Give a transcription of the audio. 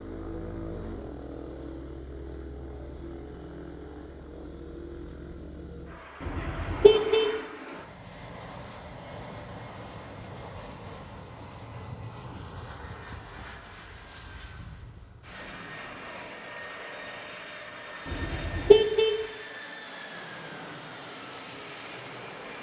(no speech)